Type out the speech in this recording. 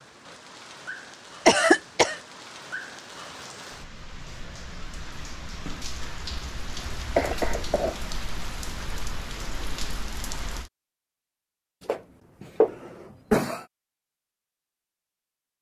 (no speech)